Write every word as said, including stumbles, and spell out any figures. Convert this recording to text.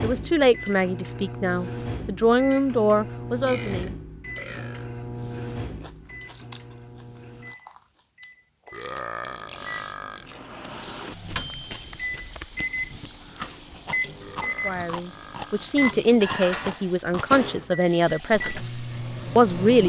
It was too late for Maggie to speak now. The drawing room door was opening. Which seemed to indicate that he was unconscious of any other presence. It was really